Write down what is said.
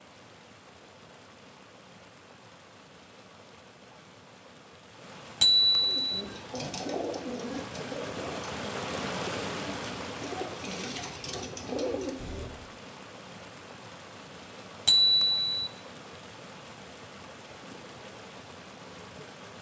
(no speech)